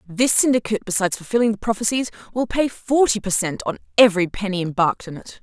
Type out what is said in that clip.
This syndicate, besides fulfilling the prophecies, will pay 40% on every penny embarked in it.